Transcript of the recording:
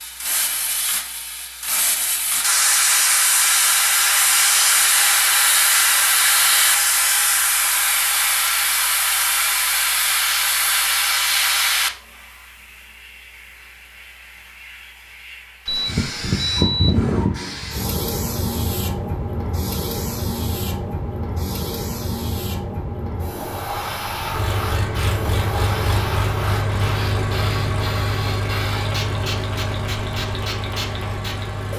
(no speech)